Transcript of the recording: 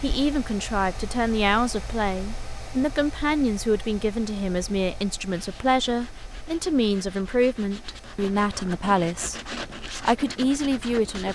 He even contrived to turn the hours of play, and the companions who had been given to him as mere instruments of pleasure, into means of improvement. In that in the palace, I could easily view it on every